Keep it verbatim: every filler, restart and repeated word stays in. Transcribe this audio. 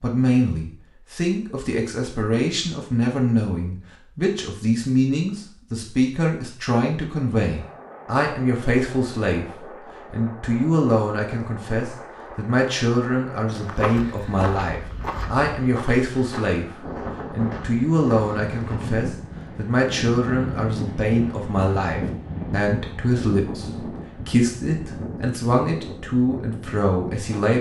but mainly think of the exasperation of never knowing which of these meanings the speaker is trying to convey. I am your faithful slave, and to you alone I can confess that my children are the bane of my life. I am your faithful slave, and to you alone I can confess that my children are the bane of my life. And to his lips, kissed it and swung it to and fro as he lay